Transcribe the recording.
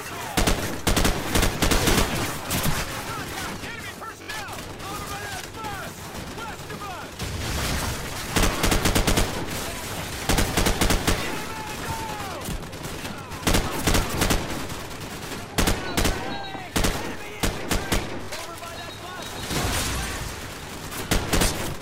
(no speech)